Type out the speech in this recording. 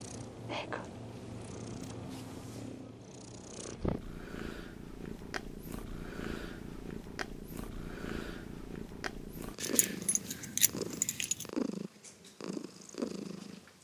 Ecco.